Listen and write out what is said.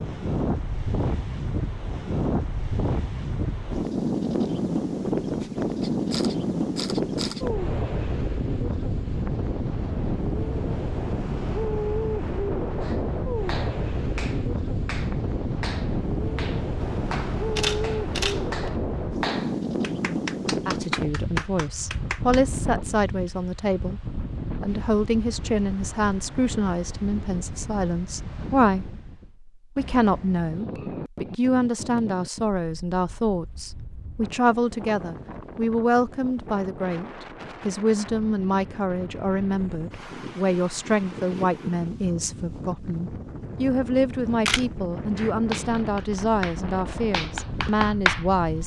Attitude and voice. Hollis sat sideways on the table, and holding his chin in his hand scrutinized him in pensive silence. Why? We cannot know, but you understand our sorrows and our thoughts. We travelled together. We were welcomed by the great. His wisdom and my courage are remembered, where your strength, O white men, is forgotten. You have lived with my people, and you understand our desires and our fears. Man is wise.